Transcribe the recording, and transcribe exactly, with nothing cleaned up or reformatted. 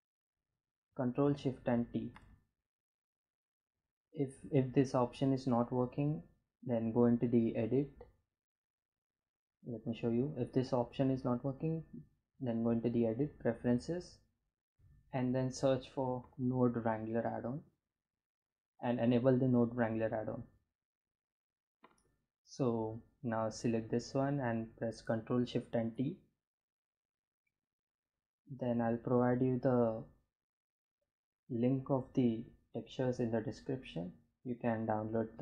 Control Shift and T. If, if this option is not working, then go into the edit. Let me show you. If this option is not working, then go into the edit, preferences, and then search for Node Wrangler add-on and enable the Node Wrangler add-on. So now select this one and press Control Shift and T. Then I'll provide you the link of the textures in the description. You can download